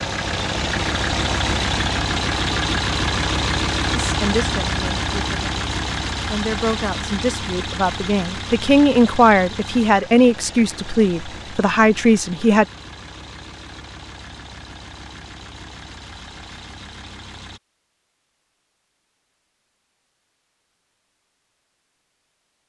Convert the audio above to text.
When there broke out some dispute about the game, the king inquired if he had any excuse to plead for the high treason he had.